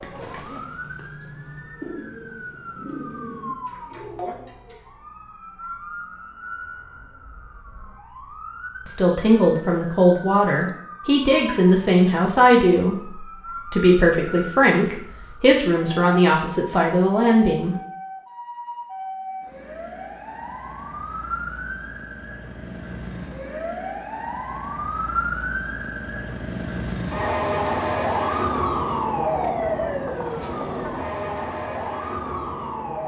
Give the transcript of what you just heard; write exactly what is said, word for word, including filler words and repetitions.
Still tingled from the cold water, he digs in the same house I do. To be perfectly frank, his rooms are on the opposite side of the landing.